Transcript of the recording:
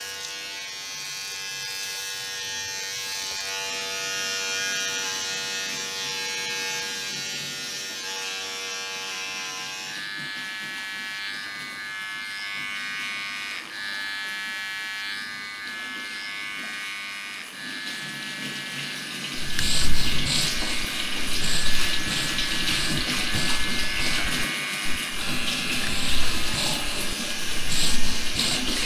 (no speech)